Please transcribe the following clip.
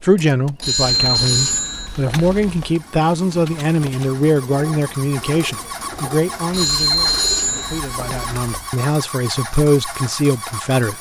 "True, General," replied Calhoun, "but if Morgan can keep thousands of the enemy in the rear guarding their communication, the great armies of the North are depleted by that number in the house for a supposed concealed Confederate.